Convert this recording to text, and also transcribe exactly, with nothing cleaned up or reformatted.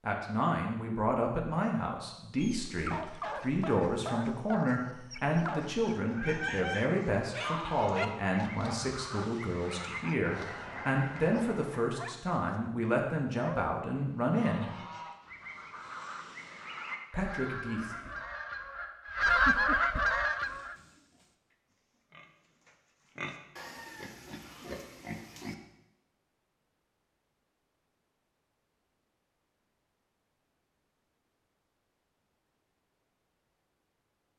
At nine, we brought up at my house, D Street, three doors from the corner, and the children picked their very best for Polly and my six little girls to hear, and then for the first time we let them jump out and run in. Patrick Death.